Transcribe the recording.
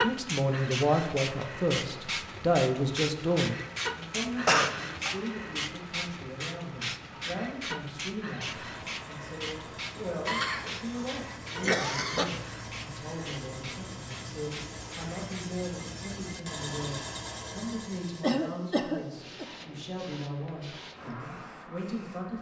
Next morning the wife woke up first. Day was just dawned, and from the bed he could see the beautiful country around him. Rain came skimming up and said, "Well, what do you want?" He told her, and told her what had happened, and said, "I love you more than everything in the world. Come with me to my father's place. You shall be my wife." Went in front of